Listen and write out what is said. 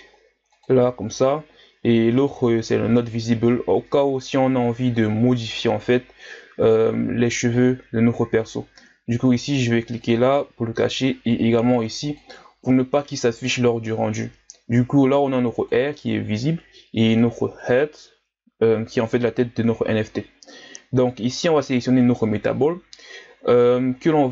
là comme ça, et l'autre c'est le Not Visible, au cas où si on a envie de modifier en fait les cheveux de notre perso. Du coup ici je vais cliquer là pour le cacher, et également ici pour ne pas qu'il s'affiche lors du rendu. Du coup là on a notre hair qui est visible et notre head qui est en fait la tête de notre NFT. Donc ici on va sélectionner notre Metaball que l'on